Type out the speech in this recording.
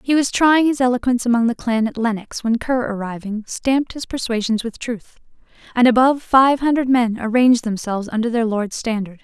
He was trying his eloquence among the clan at Lennox when Kerr, arriving, stamped his persuasions with truth, and above 500 men arranged themselves under their lord's standard.